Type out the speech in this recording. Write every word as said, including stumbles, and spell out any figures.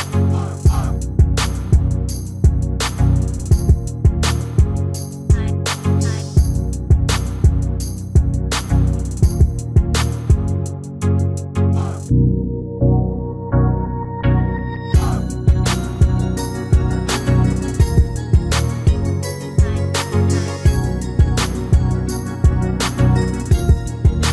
(no speech)